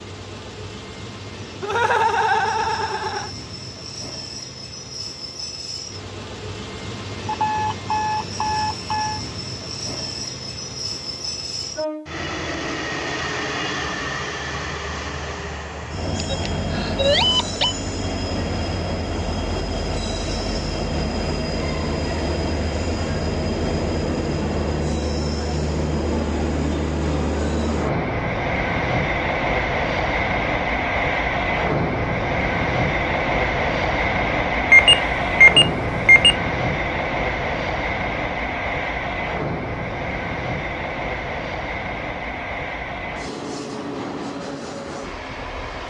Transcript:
(no speech)